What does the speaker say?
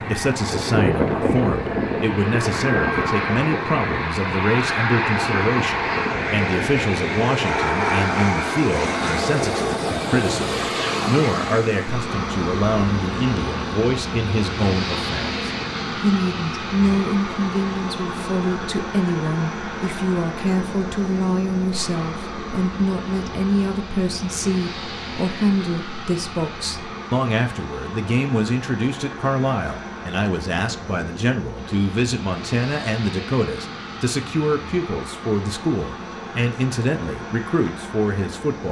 If such a society were formed, it would necessarily take many problems of the race under consideration, and the officials at Washington and in the field are sensitive to criticism, nor are they accustomed to allowing the Indian voice in his own affairs. Indeed, no inconvenience will follow to anyone if you are careful to rely on yourself and not let any other person see or handle this box. Long afterward, the game was introduced at Carlisle, and I was asked by the general to visit Montana and the Dakotas to secure pupils for the school and incidentally recruits for his football